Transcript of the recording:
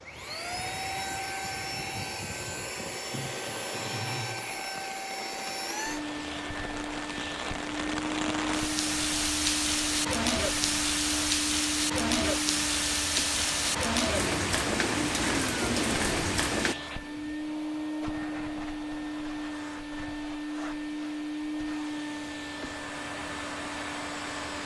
(no speech)